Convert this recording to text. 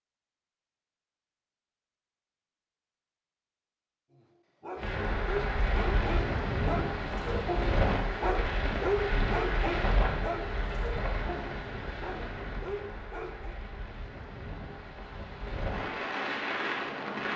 (no speech)